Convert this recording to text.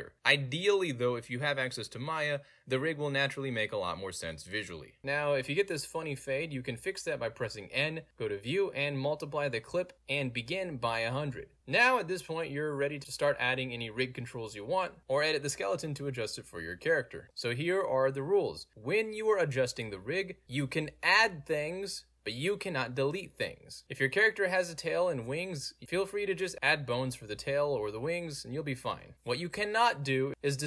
Ideally, though, if you have access to Maya, the rig will naturally make a lot more sense visually. Now, if you get this funny fade, you can fix that by pressing N, go to View, and multiply the clip, and begin by 100. Now, at this point, you're ready to start adding any rig controls you want, or edit the skeleton to adjust it for your character. So here are the rules. When you are adjusting the rig, you can add things, but you cannot delete things. If your character has a tail and wings, feel free to just add bones for the tail or the wings, and you'll be fine. What you cannot do is